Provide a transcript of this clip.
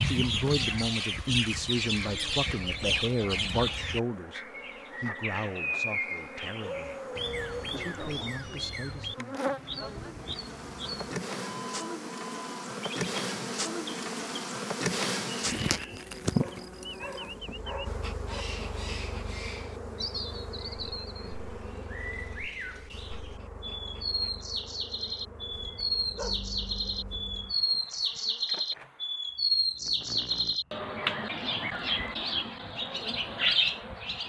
He employed the moment of indecision by plucking at the hair of Bart's shoulders. He growled softly, terribly. She paid not the slightest heed.